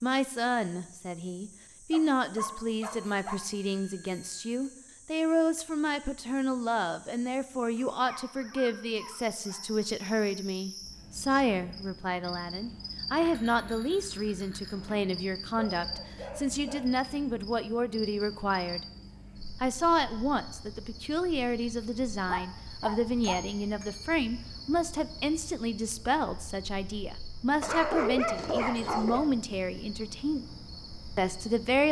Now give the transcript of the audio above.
"My son," said he, "be not displeased at my proceedings against you. They arose from my paternal love, and therefore you ought to forgive the excesses to which it hurried me." "Sire," replied Aladdin, "I have not the least reason to complain of your conduct, since you did nothing but what your duty required. I saw at once that the peculiarities of the design, of the vignetting, and of the frame must have instantly dispelled such idea, must have prevented even its momentary entertainment. As to the very